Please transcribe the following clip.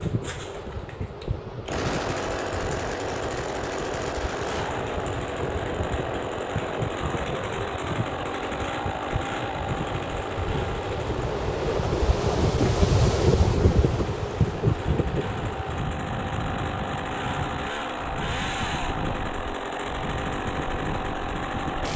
(no speech)